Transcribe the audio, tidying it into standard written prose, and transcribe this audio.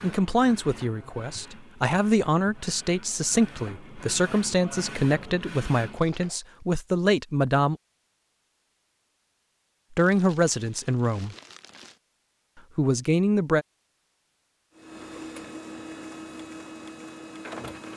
In compliance with your request, I have the honor to state succinctly the circumstances connected with my acquaintance with the late Madame during her residence in Rome, who was gaining the bread